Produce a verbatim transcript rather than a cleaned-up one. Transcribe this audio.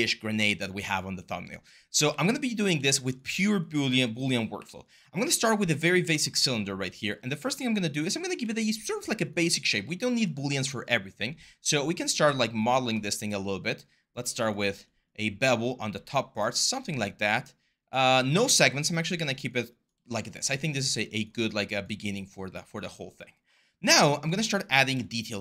grenade that we have on the thumbnail. So I'm going to be doing this with pure Boolean, Boolean workflow. I'm going to start with a very basic cylinder right here. And the first thing I'm going to do is I'm going to give it a sort of like a basic shape. We don't need Booleans for everything. So we can start like modeling this thing a little bit. Let's start with a bevel on the top parts, something like that. Uh, no segments. I'm actually going to keep it like this. I think this is a, a good like a beginning for the, for the whole thing. Now I'm going to start adding detail